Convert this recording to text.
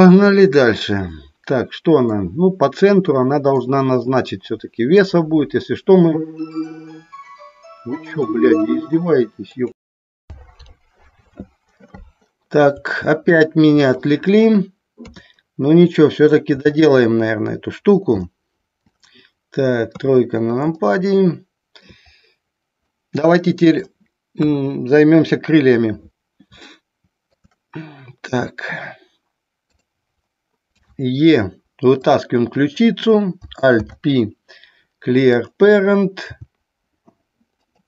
Погнали дальше. Так, что она? Ну, по центру она должна назначить все-таки веса будет. Если что, мы... Вы что, блядь, издеваетесь? Ёп. Так, опять меня отвлекли. Ну ничего, все-таки доделаем, наверное, эту штуку. Так, тройка на лампаде. Давайте теперь займемся крыльями. Так. Е. Вытаскиваем ключицу. Alt-P. Clear Parent.